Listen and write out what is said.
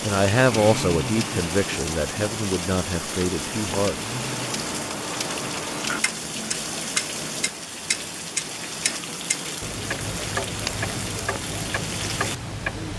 And I have also a deep conviction that heaven would not have created two hearts.